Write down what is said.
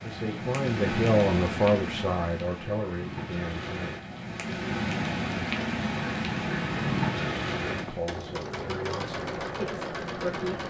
As they climbed the hill on the farther side, artillery began calls of curiosity. Please repeat.